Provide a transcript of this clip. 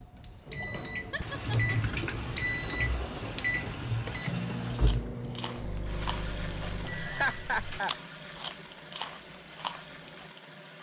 (no speech)